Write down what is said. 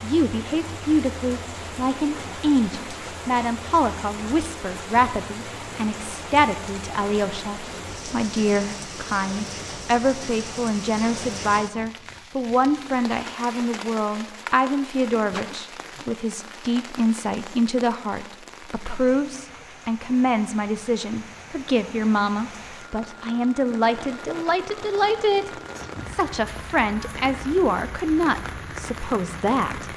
You behave beautifully, like an angel, Madame Polakoff whispered rapidly and ecstatically to Alyosha. My dear, kind, ever-faithful and generous advisor, the one friend I have in the world, Ivan Feodorovich, with his deep insight into the heart, approves and commends my decision. Forgive your mamma, but I am delighted. Such a friend as you are could not suppose that.